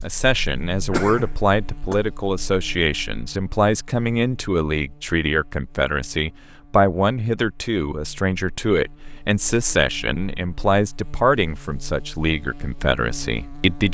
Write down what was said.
Accession, as a word applied to political associations, implies coming into a league, treaty, or confederacy by one hitherto a stranger to it, and secession implies departing from such league or confederacy. Did